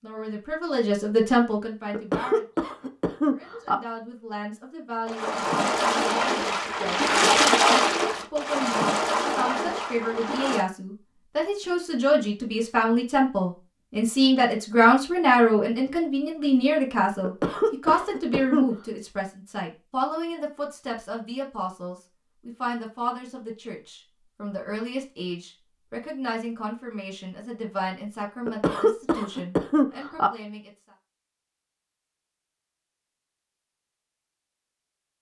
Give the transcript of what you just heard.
nor were the privileges of the temple confined to barren land, for it was endowed with lands of the value of found such favor with Ieyasu that he chose Sujoji to be his family temple. And seeing that its grounds were narrow and inconveniently near the castle, he caused it to be removed to its present site. Following in the footsteps of the apostles, we find the fathers of the church, from the earliest age, recognizing confirmation as a divine and sacramental institution and proclaiming its